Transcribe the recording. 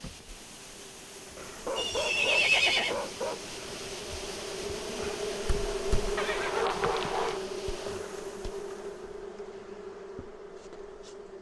(no speech)